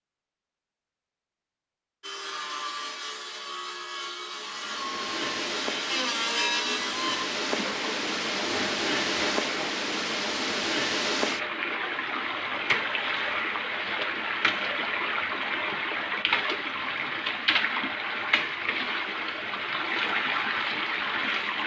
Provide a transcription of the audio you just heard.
(no speech)